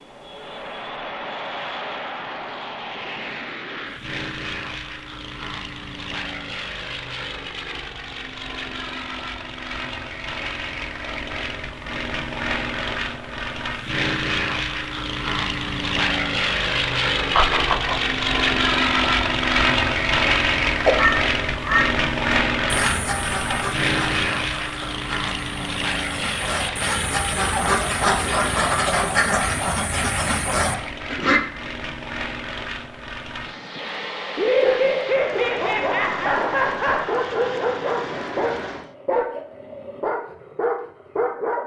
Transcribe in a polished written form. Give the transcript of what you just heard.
(no speech)